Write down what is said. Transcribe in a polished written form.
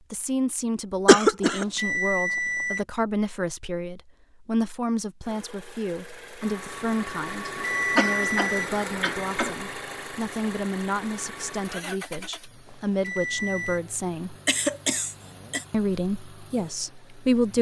The scene seemed to belong to the ancient world of the Carboniferous period, when the forms of plants were few, and of the fern kind, and there was neither bud nor blossom, nothing but a monotonous extent of leafage, amid which no bird sang. Reading. Yes, we will do